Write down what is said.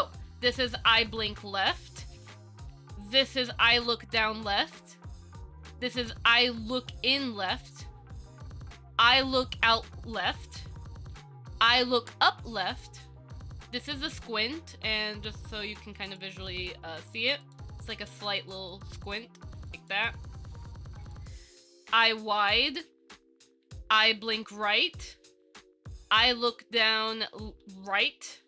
This is I blink left. This is I look down left. This is I look in left. I look out left. I look up left. This is a squint, and just so you can kind of visually see it, it's like a slight little squint, like that. I wide. I blink right. I look down right.